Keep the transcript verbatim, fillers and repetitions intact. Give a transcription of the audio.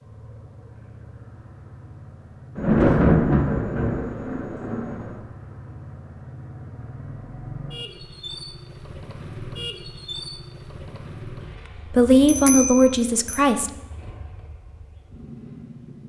Believe on the Lord Jesus Christ